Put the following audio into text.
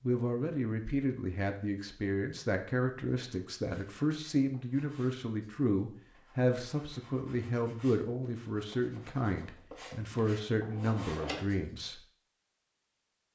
We have already repeatedly had the experience that characteristics that at first seemed universally true have subsequently held good only for a certain kind and for a certain number of dreams.